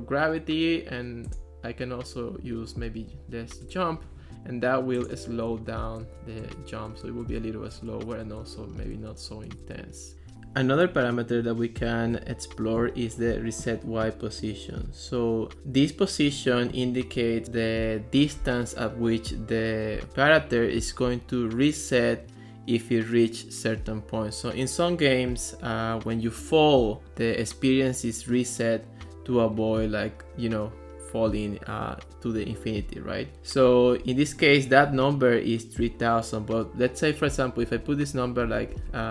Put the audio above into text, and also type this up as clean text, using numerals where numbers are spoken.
gravity, and I can also use maybe this jump, and that will slow down the jump, so it will be a little slower and also maybe not so intense. Another parameter that we can explore is the reset Y position. So this position indicates the distance at which the character is going to reset if you reach certain points. So in some games, when you fall, the experience is reset to avoid, like, you know, falling to the infinity, right? So in this case, that number is 3000, but let's say, for example, if I put this number like